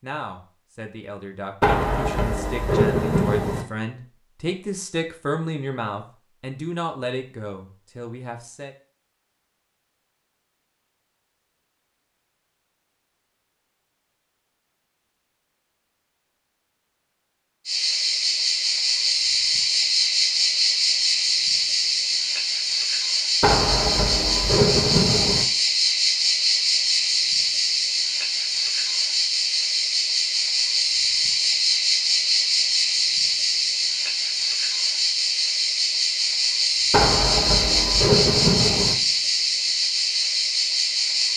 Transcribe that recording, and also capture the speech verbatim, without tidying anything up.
"Now," said the elder duck, pushing the stick gently towards his friend, "take this stick firmly in your mouth, and do not let it go till we have set..."